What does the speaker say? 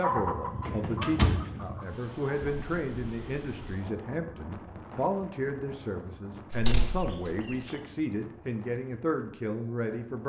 Several of the people, however, who had been trained in the industries at Hampton volunteered their services, and in some way we succeeded in getting a third kiln ready for